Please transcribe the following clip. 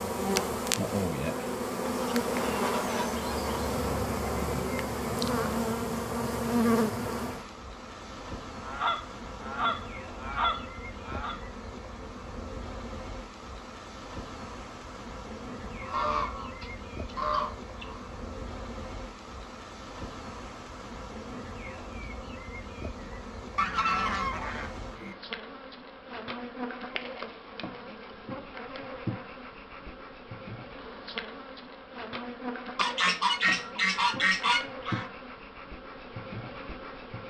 Not all yet.